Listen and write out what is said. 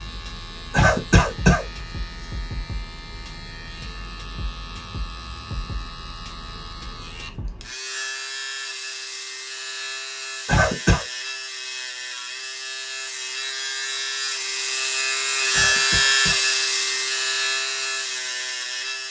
(no speech)